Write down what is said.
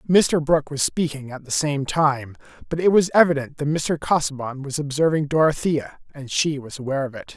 Mr. Brooke was speaking at the same time, but it was evident that Mr. Casaubon was observing Dorothea, and she was aware of it.